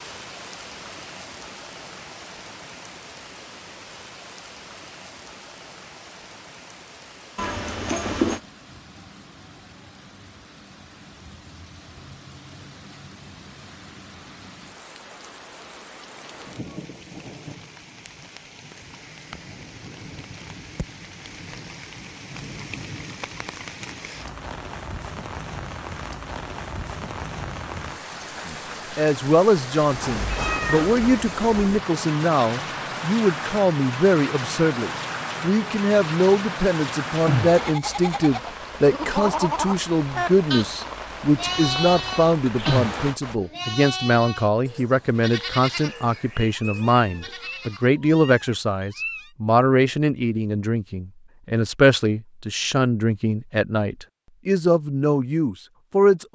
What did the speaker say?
As well as Johnson, but were you to call me Nicholson now, you would call me very absurdly. We can have no dependence upon that instinctive, that constitutional goodness which is not founded upon principle. Against melancholy, he recommended constant occupation of mind, a great deal of exercise, moderation in eating and drinking, and especially to shun drinking at night. Is of no use, for its